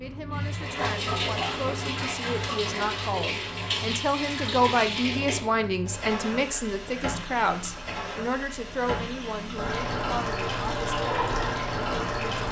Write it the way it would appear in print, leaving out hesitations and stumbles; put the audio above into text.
Bid him on his return, watch closely to see that he is not followed, and tell him to go by devious windings, and to mix in the thickest crowds, in order to throw any one who may be caught in the opposite way into the